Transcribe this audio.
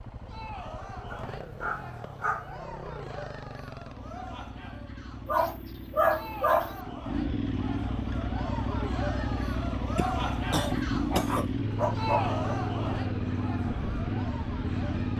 (no speech)